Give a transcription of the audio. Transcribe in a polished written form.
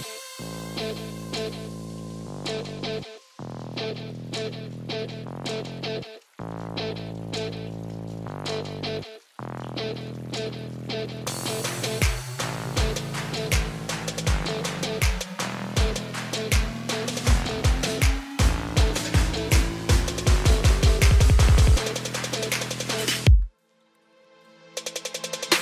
(no speech)